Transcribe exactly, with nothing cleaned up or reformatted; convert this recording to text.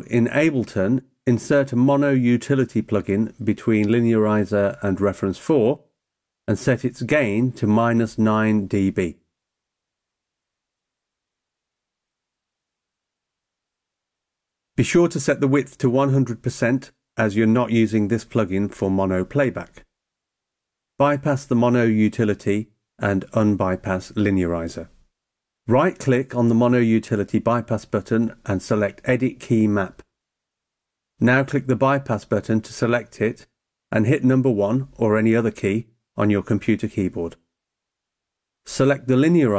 In Ableton, insert a mono utility plugin between Linearizer and Reference four and set its gain to minus nine D B. Be sure to set the width to one hundred percent as you're not using this plugin for mono playback. Bypass the mono utility and unbypass Linearizer. Right-click on the mono utility bypass button and select Edit Key Map. Now click the bypass button to select it and hit number one or any other key on your computer keyboard. Select the Linearizer